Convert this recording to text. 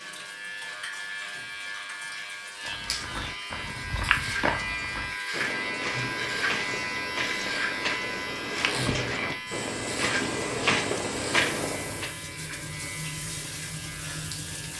(no speech)